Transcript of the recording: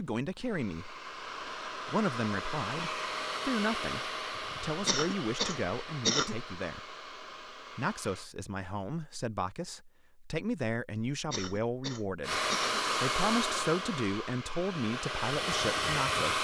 going to carry me?" One of them replied, "Fear nothing. Tell us where you wish to go, and we will take you there." "Naxos is my home," said Bacchus. "Take me there, and you shall be well rewarded." They promised so to do, and told me to pilot the ship to Naxos.